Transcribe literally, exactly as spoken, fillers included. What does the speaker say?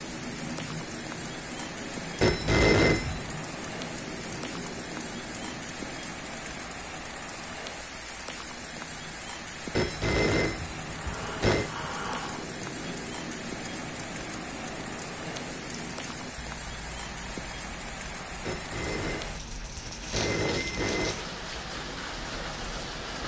(no speech)